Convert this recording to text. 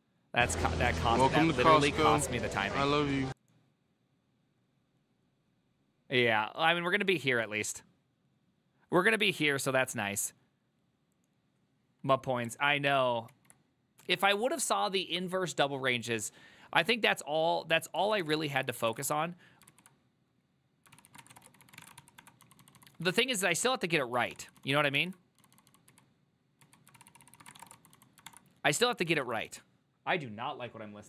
That literally cost me the timing. I love you. Yeah, I mean, we're gonna be here at least. We're gonna be here, so that's nice. My points, I know. If I would have saw the inverse double ranges, I think that's all I really had to focus on. The thing is that I still have to get it right. You know what I mean? I still have to get it right. I do not like what I'm listening